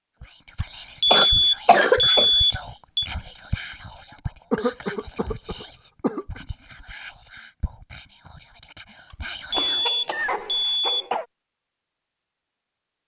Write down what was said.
(no speech)